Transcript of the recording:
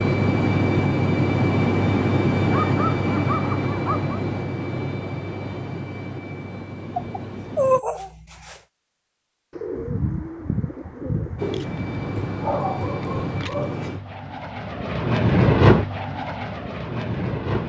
(no speech)